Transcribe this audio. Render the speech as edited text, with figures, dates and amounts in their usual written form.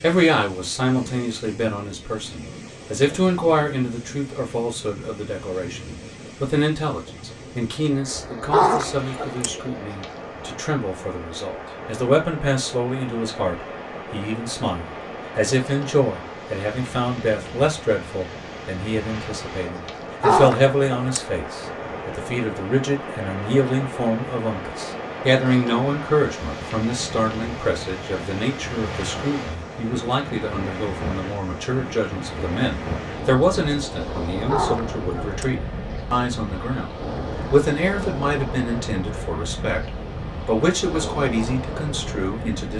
Every eye was simultaneously bent on his person, as if to inquire into the truth or falsehood of the declaration, with an intelligence and keenness that caused the subject of their scrutiny to tremble for the result. As the weapon passed slowly into his heart, he even smiled, as if in joy at having found death less dreadful than he had anticipated, and fell heavily on his face at the feet of the rigid and unyielding form of Uncas. Gathering no encouragement from this startling presage of the nature of the scrutiny he was likely to undergo from the more mature judgments of the men, there was an instant when the young soldier would have retreated, eyes on the ground, with an air that might have been intended for respect, but which it was quite easy to construe into